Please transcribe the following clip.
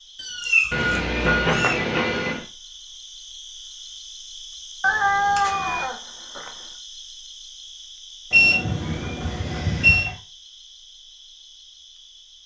(no speech)